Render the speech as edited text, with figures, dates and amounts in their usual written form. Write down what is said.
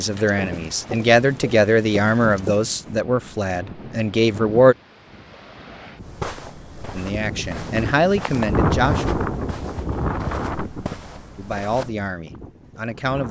of their enemies, and gathered together the armor of those that were fled, and gave reward in the action, and highly commended Joshua by all the army, on account of